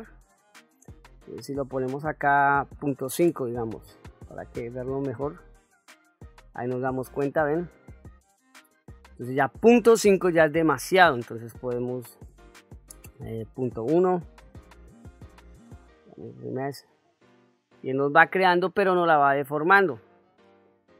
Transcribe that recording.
Si lo ponemos acá 0.5, digamos, para que verlo mejor, ahí nos damos cuenta, ven. Entonces ya 0.5 ya es demasiado, entonces podemos 0.1 y nos va creando, pero no la va deformando.